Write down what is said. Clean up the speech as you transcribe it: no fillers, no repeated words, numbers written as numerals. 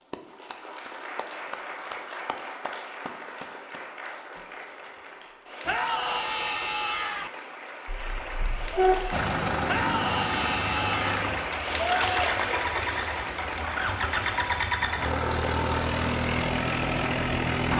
(no speech)